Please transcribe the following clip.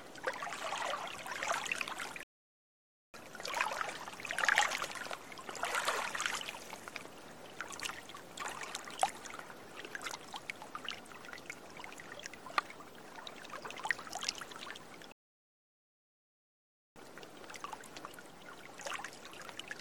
(no speech)